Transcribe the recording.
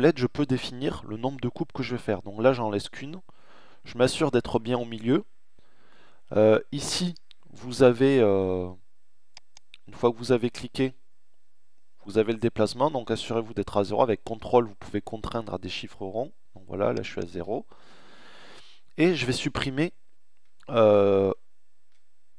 je peux définir le nombre de coupes que je vais faire. Donc là, j'en laisse qu'une. Je m'assure d'être bien au milieu. Ici, vous avez, une fois que vous avez cliqué, vous avez le déplacement. Donc assurez-vous d'être à 0. Avec CTRL, vous pouvez contraindre à des chiffres ronds. Donc voilà, là je suis à 0. Et je vais supprimer